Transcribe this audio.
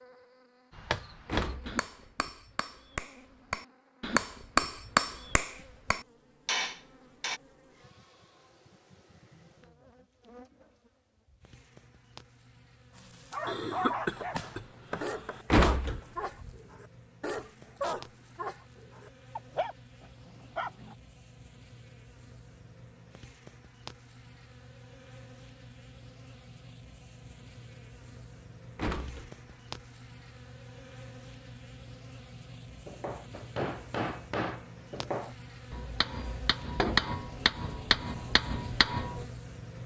(no speech)